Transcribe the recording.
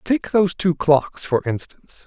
Take those two clocks, for instance.